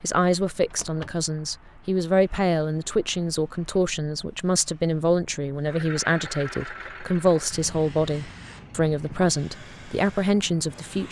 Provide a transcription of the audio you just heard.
His eyes were fixed on the cousins. He was very pale, and the twitchings or contortions, which must have been involuntary whenever he was agitated, convulsed his whole body. The suffering of the present, the apprehensions of the future,